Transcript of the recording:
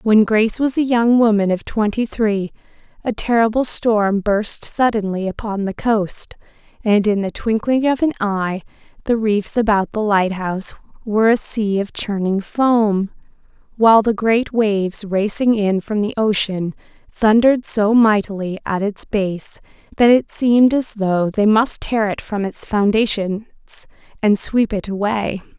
When Grace was a young woman of 23, a terrible storm burst suddenly upon the coast, and in the twinkling of an eye, the reefs about the lighthouse were a sea of churning foam, while the great waves racing in from the ocean thundered so mightily at its base that it seemed as though they must tear it from its foundations and sweep it away.